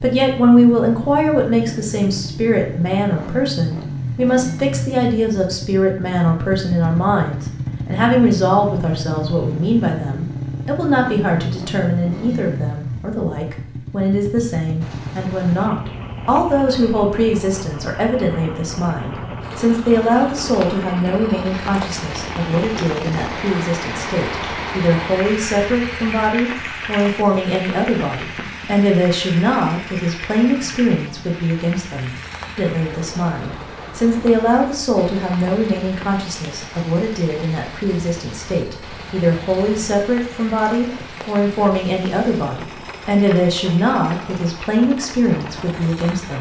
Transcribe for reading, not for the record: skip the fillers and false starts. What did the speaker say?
But yet, when we will inquire what makes the same spirit, man, or person, we must fix the ideas of spirit, man, or person in our minds, and having resolved with ourselves what we mean by them, it will not be hard to determine in either of them, or the like, when it is the same, and when not. All those who hold pre-existence are evidently of this mind, since they allow the soul to have no remaining consciousness of what it did in that pre-existent state, either wholly separate from body, or informing any other body. And if they should not, it is plain experience would be against them, evidently of this mind, since they allow the soul to have no remaining consciousness of what it did in that pre-existent state, either wholly separate from body, or informing any other body. And if they should not, it is plain experience would be against them.